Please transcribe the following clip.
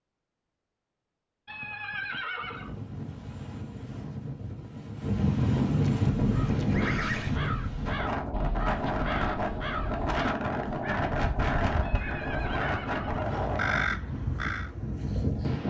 (no speech)